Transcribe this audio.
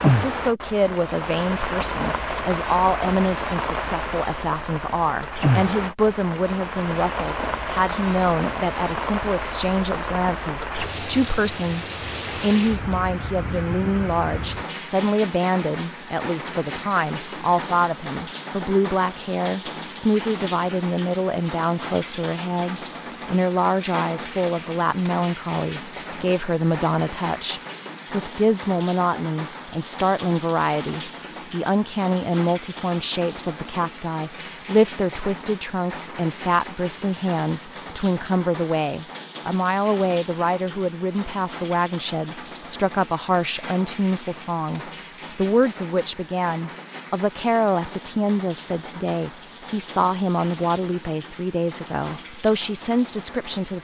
The Cisco Kid was a vain person, as all eminent and successful assassins are, and his bosom would have been ruffled had he known that at a simple exchange of glances, two persons, in whose mind he had been looming large, suddenly abandoned, at least for the time, all thought of him. Her blue-black hair, smoothly divided in the middle and down close to her head, and her large eyes full of the Latin melancholy, gave her the Madonna touch. With dismal monotony and startling variety, the uncanny and multiform shapes of the cacti lift their twisted trunks and fat, bristly hands to encumber the way. A mile away, the rider who had ridden past the wagon shed struck up a harsh, untuneful song, the words of which began, "A vaquero at the tienda said today he saw him on the Guadalupe 3 days ago. Though she sends description to the